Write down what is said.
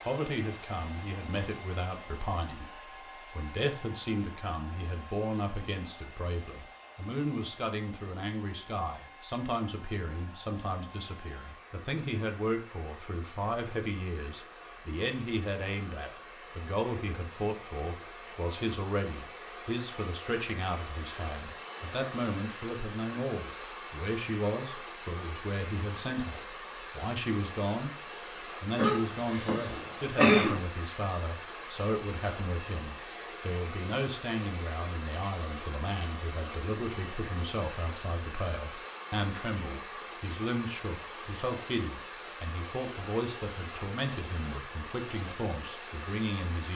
Poverty had come, he had met it without repining. When death had seemed to come, he had borne up against it bravely. The moon was scudding through an angry sky, sometimes appearing, sometimes disappearing. The thing he had worked for through 5 heavy years, the end he had aimed at, the goal he had fought for, was his already, his for the stretching out of his hand. At that moment Philip had known all. Where she was, for it was where he had sent her. Why she was gone, and that she was gone forever. It had happened with his father, so it would happen with him. There would be no standing ground in the island for the man who had deliberately put himself outside the pale. Anne trembled, his limbs shook, he felt giddy, and he thought the voice that had tormented him with conflicting taunts was ringing in his